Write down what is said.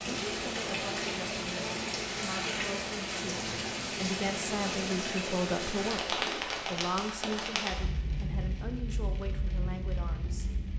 Usually the first thing that you know, Maggie burst into tears and began sobbing as she folded up her work. The long sleeves were heavy and had an unusual weight for her languid arms.